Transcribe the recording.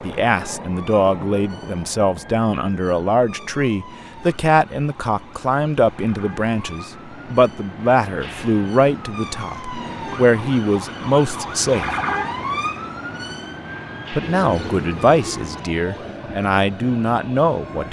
The ass and the dog laid themselves down under a large tree. The cat and the cock climbed up into the branches, but the latter flew right to the top, where he was most safe. But now good advice is dear, and I do not know what